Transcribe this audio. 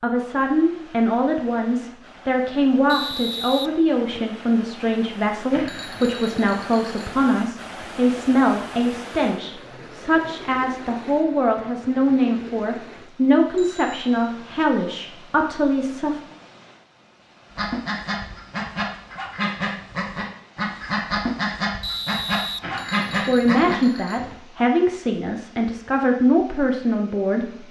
Of a sudden, and all at once, there came wafted over the ocean from the strange vessel, which was now close upon us, a smell, a stench, such as the whole world has no name for, no conception of, hellish, utterly suffocating. For imagine that, having seen us and discovered no person on board,